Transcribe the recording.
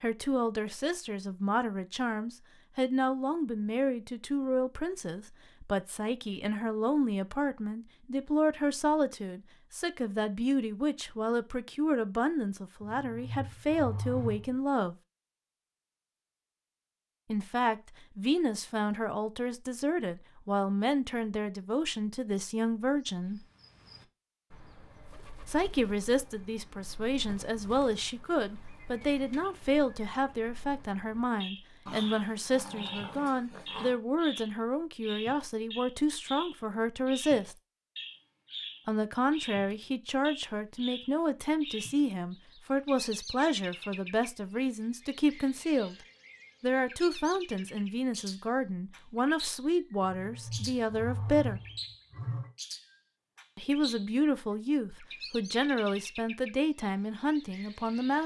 Her 2 elder sisters of moderate charms had now long been married to 2 royal princes, but Psyche, in her lonely apartment, deplored her solitude, sick of that beauty which, while it procured abundance of flattery, had failed to awaken love. In fact, Venus found her altars deserted, while men turned their devotion to this young virgin. Psyche resisted these persuasions as well as she could, but they did not fail to have their effect on her mind, and when her sisters were gone, their words and her own curiosity were too strong for her to resist. On the contrary, he charged her to make no attempt to see him, for it was his pleasure, for the best of reasons, to keep concealed. There are 2 fountains in Venus's garden, one of sweet waters, the other of bitter. He was a beautiful youth, who generally spent the daytime in hunting upon the mountains.